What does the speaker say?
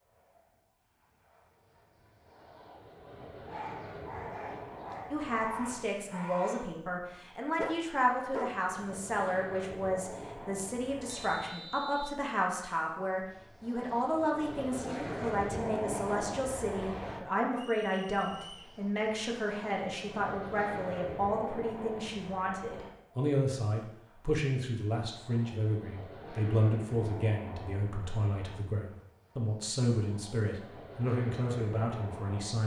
You had some sticks and rolls of paper and let you travel through the house from the cellar, which was the city of destruction, up to the housetop, where you had all the lovely things you could collect to make a celestial city. I'm afraid I don't. And Meg shook her head as she thought regretfully of all the pretty things she wanted. On the other side, pushing through the last fringe of evergreen, they blundered forth again into the open twilight of the grove, somewhat sobered in spirit, and looking closely about him for any sign